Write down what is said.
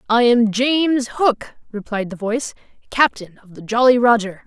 "I am James Hook," replied the voice, "captain of the Jolly Roger."